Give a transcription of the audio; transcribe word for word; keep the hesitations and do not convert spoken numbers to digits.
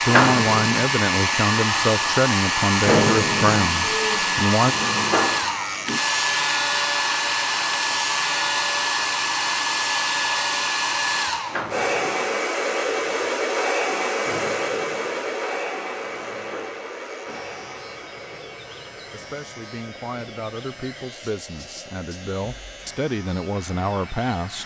Tourmaline evidently found himself treading upon dangerous ground, and why especially being quiet about other people's business, added Bill. Steady then it was an hour past.